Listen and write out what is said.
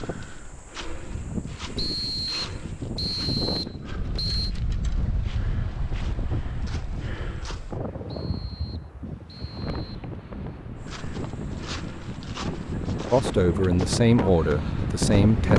Crossed over in the same order, the same